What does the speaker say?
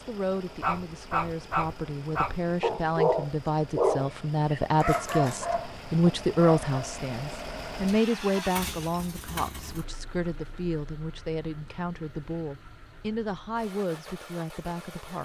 the road at the end of the Squire's property where the parish of Ballington divides itself from that of Abbott's Guest, in which the Earl's house stands, and made his way back along the copse which skirted the field in which they had encountered the bull, into the high woods which were at the back of the park.